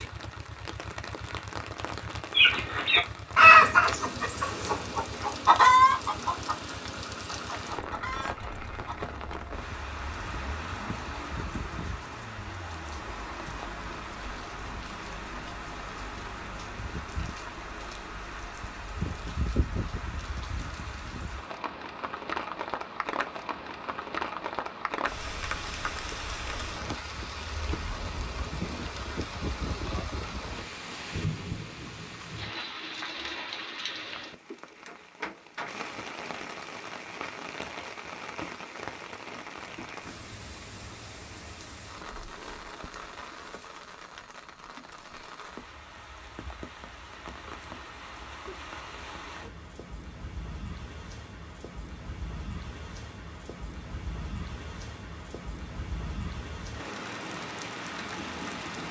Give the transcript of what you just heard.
(no speech)